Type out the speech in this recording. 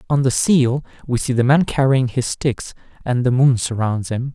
On the seal, we see the man carrying his sticks, and the moon surrounds him.